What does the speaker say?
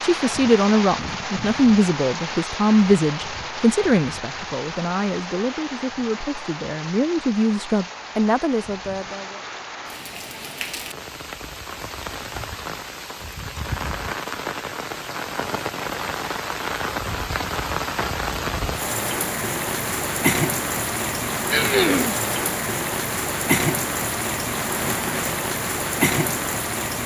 Chief was seated on a rock, with nothing visible but his calm visage, considering the spectacle with an eye as deliberate as if he were posted there merely to view the struggle. Another little bird there.